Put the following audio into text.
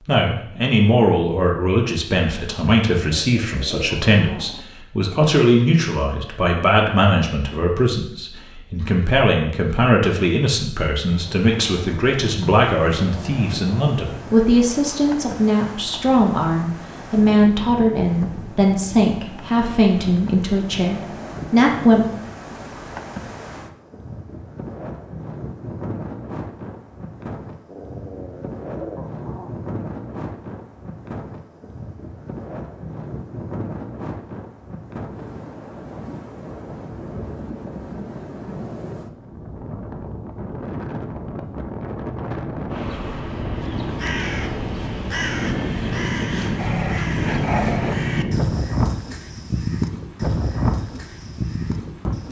Now, any moral or religious benefit I might have received from such attendance was utterly neutralized by bad management of our prisons, in compelling comparatively innocent persons to mix with the greatest blackguards and thieves in London. With the assistance of Nap's strong arm, the man tottered in, then sank, half fainting, into a chair. Nap went...